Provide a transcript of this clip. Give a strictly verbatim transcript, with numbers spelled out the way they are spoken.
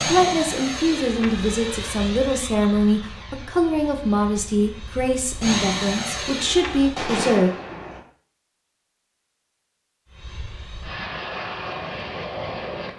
Politeness infuses into visits of some little ceremony a coloring of modesty, grace, and deference, which should be preserved.